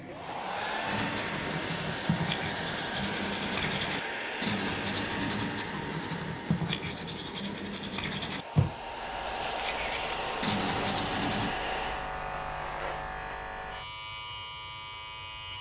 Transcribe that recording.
(no speech)